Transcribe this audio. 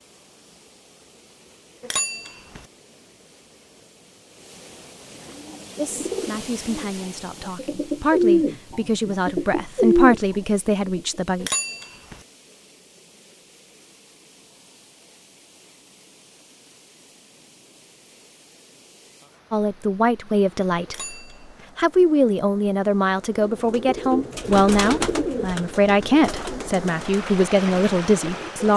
Matthew's companion stopped talking, partly because she was out of breath, and partly because they had reached the buggy. Call it the White Way of Delight. Have we really only another mile to go before we get home? Well now, I'm afraid I can't, said Matthew, who was getting a little dizzy.